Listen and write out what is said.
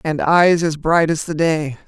and eyes as bright as the day.